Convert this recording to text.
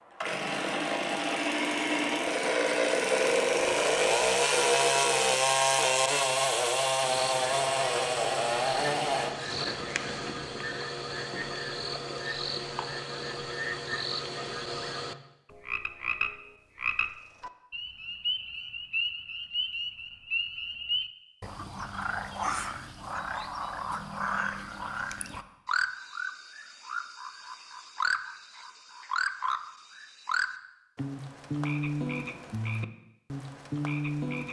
(no speech)